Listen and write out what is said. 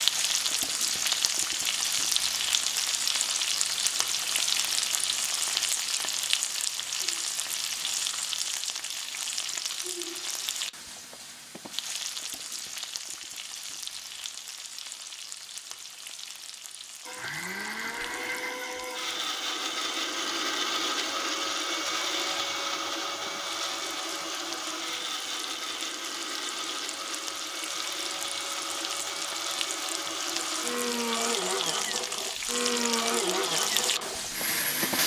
(no speech)